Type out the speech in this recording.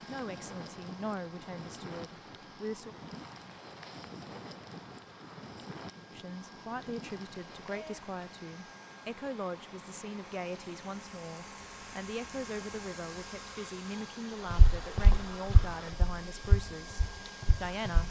No, Excellency, no, returned the steward, with a sort of emotions rightly attributed to great disquietude. Echo Lodge was the scene of gaieties once more, and the echoes over the river were kept busy mimicking the laughter that rang in the old garden behind the spruces. Diana,